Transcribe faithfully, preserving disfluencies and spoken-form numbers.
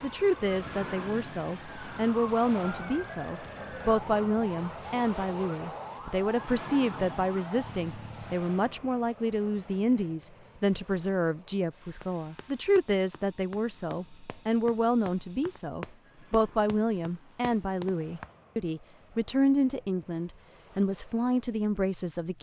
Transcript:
The truth is that they were so, and were well known to be so, both by William and by Louis. But they would have perceived that by resisting they were much more likely to lose the Indies than to preserve Guipuscoa. The truth is that they were so, and were well known to be so, both by William and by Louis. Returned into England, and was flying to the embraces of the